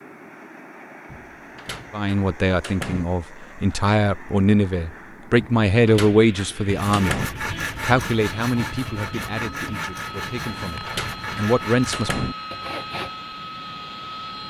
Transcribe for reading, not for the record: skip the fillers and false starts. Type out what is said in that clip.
Find what they are thinking of in Tyre or Nineveh. Break my head over wages for the army. Calculate how many people have been added to Egypt or taken from it, and what rents must be.